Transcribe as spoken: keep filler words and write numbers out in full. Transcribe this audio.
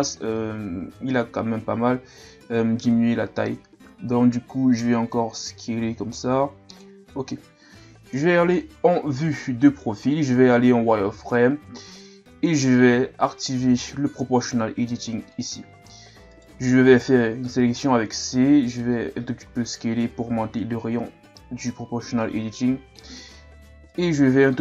euh, il a quand même pas mal euh, diminué la taille. Donc du coup je vais encore scaler comme ça. Ok, je vais aller en vue de profil, je vais aller en wireframe et je vais activer le proportional editing ici. Je vais faire une sélection avec C, je vais un petit peu scaler pour monter le rayon du proportional editing et je vais un